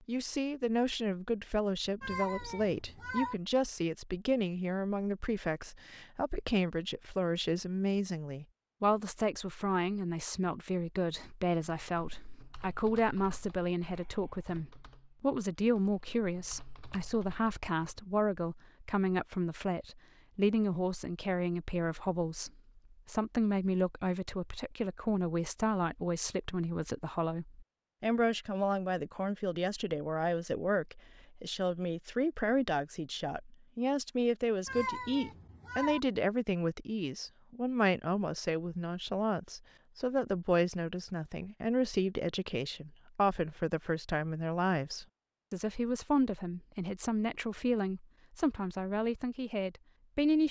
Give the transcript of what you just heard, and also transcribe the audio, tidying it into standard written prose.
You see, the notion of good fellowship develops late. You can just see its beginning here among the prefects. Up at Cambridge it flourishes amazingly. While the steaks were frying, and they smelt very good, bad as I felt, I called out Master Billy and had a talk with him. What was a deal more curious, I saw the half-caste, Warrigal, coming up from the flat, leading a horse and carrying a pair of hobbles. Something made me look over to a particular corner where Starlight always slept when he was at the Hollow. Ambrose come along by the cornfield yesterday where I was at work. He showed me 3 prairie dogs he'd shot. He asked me if they was good to eat, and they did everything with ease, one might almost say with nonchalance, so that the boys noticed nothing, and received education, often for the first time in their lives. As if he was fond of him, and had some natural feeling. Sometimes I really think he had. Been any